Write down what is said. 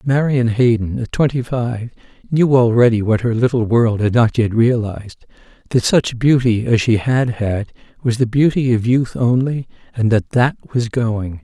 Marion Hayden, at 25, knew already what her little world had not yet realized, that such beauty as she had had was the beauty of youth only, and that was going.